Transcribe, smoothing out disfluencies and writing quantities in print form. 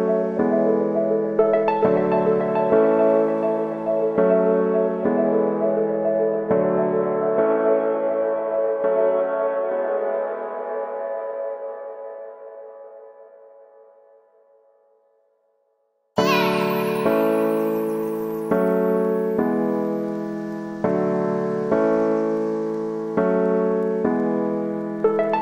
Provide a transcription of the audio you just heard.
(no speech)